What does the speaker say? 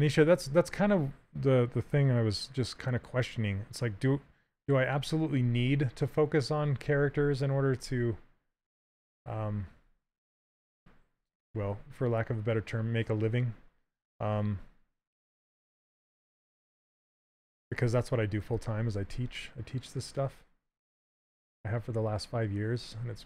Nisha, that's kind of the thing I was just kind of questioning. It's like, do I absolutely need to focus on characters in order to, well, for lack of a better term, make a living? Because that's what I do full time, is I teach this stuff. I have for the last 5 years, and it's